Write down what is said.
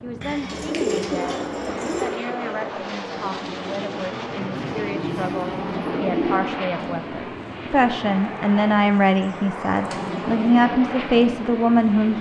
He was then singing again. He said nearly a rupture in his coffee, the weight of which, in his furious struggle, he had partially uplifted. "Confession, and then I am ready," he said, looking up into the face of the woman whom